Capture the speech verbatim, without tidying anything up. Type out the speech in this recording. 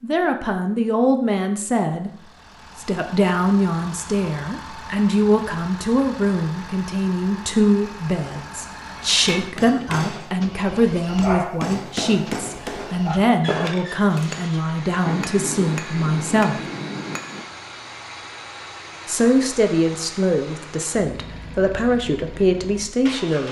Thereupon the old man said, "Step down yon stair, and you will come to a room containing two beds. Shake them up and cover them with white sheets, and then I will come and lie down to sleep myself." So steady and slow was the descent that the parachute appeared to be stationary.